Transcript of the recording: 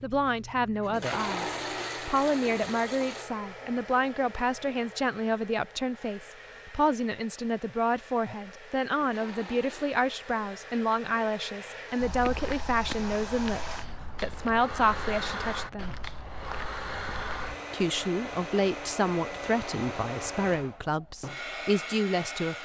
The blind have no other eyes. Paula neared at Marguerite's side, and the blind girl passed her hands gently over the upturned face, pausing an instant at the broad forehead, then on over the beautifully arched brows and long eyelashes, and the delicately fashioned nose and lips, that smiled softly as she touched them. Persecution, of late somewhat threatened by sparrow clubs, is due less to a